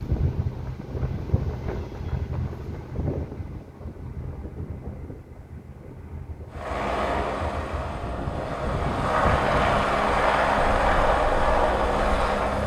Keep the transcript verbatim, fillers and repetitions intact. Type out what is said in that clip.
(no speech)